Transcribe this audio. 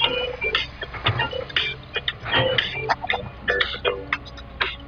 (no speech)